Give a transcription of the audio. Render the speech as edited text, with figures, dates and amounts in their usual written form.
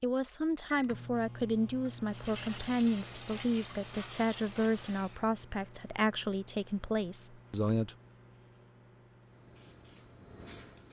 It was some time before I could induce my poor companions to believe that the sad reverse in our prospects had actually taken place.